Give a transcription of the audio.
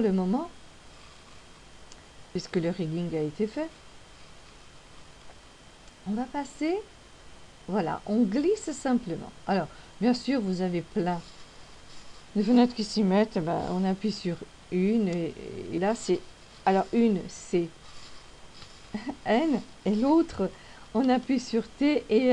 le moment, puisque le rigging a été fait, on va passer, voilà, on glisse simplement. Alors, bien sûr, vous avez plein de fenêtres qui s'y mettent, ben, on appuie sur une, et là, c'est, alors une, c'est N, et l'autre, on appuie sur T, et